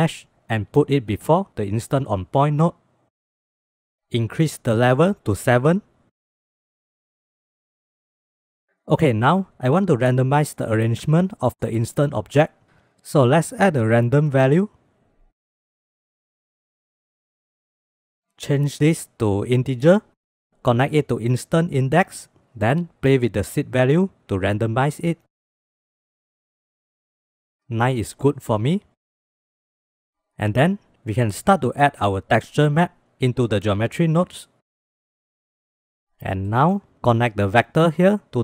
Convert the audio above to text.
hash and put it before the instant on point node. Increase the level to 7. Okay, now I want to randomize the arrangement of the instant object. So let's add a random value. Change this to integer. Connect it to instant index. Then play with the seed value to randomize it. 9 is good for me. And then we can start to add our texture map into the geometry nodes. And now connect the vector here to